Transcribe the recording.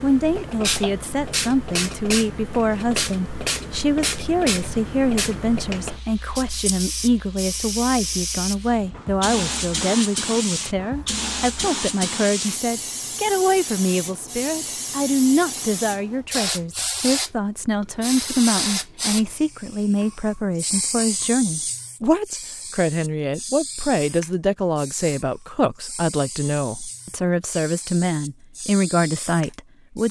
When Dame Dulcie had set something to eat before her husband, she was curious to hear his adventures and questioned him eagerly as to why he had gone away. Though I was still deadly cold with terror, I plucked at my courage and said, "Get away from me, evil spirit. I do not desire your treasures." His thoughts now turned to the mountain, and he secretly made preparations for his journey. "What?" cried Henriette. "What, pray, does the Decalogue say about cooks? I'd like to know." "Serve service to man, in regard to sight, would